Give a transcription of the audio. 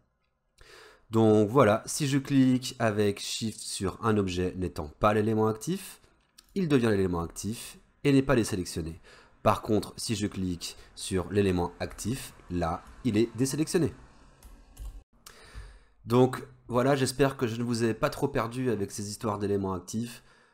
Donc voilà, si je clique avec Shift sur un objet n'étant pas l'élément actif, il devient l'élément actif et n'est pas désélectionné. Par contre, si je clique sur l'élément actif, là, il est désélectionné. Donc voilà, j'espère que je ne vous ai pas trop perdu avec ces histoires d'éléments actifs.